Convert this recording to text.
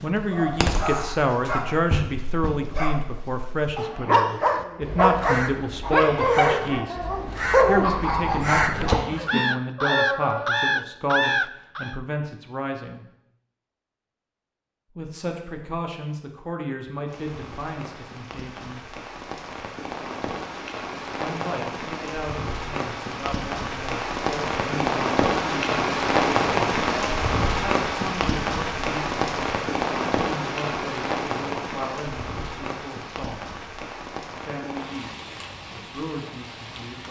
Whenever your yeast gets sour, the jar should be thoroughly cleaned before fresh is put in. If not cleaned, it will spoil the fresh yeast. Care must be taken not to put the yeast in when the dough is hot, as it will scald it and prevents its rising. With such precautions, the courtiers might bid defiance to contagion.